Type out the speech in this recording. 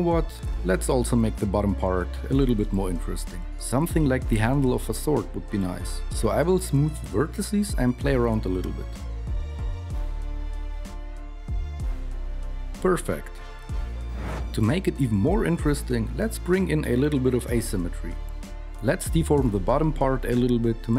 What? Let's also make the bottom part a little bit more interesting. Something like the handle of a sword would be nice. So I will smooth the vertices and play around a little bit. Perfect. To make it even more interesting, let's bring in a little bit of asymmetry. Let's deform the bottom part a little bit to